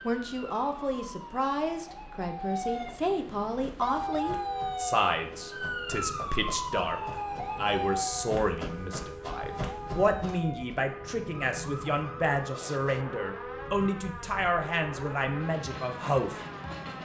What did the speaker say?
"Weren't you awfully surprised?" cried Percy. "Say, Polly, awfully." "'Sides, 'tis pitch dark. I were sorely mystified." "What mean ye by tricking us with yon badge of surrender, only to tie our hands with thy magic of oath?"